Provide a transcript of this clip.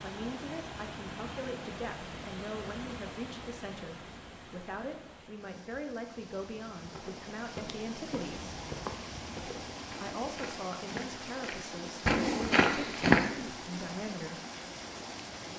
By means of it, I can calculate the depth and know when we have reached the center. Without it, we might very likely go beyond and come out at the antipodes. I also saw immense carapaces more than 15 feet in diameter.